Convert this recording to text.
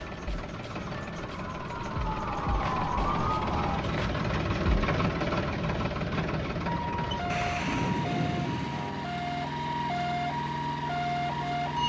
(no speech)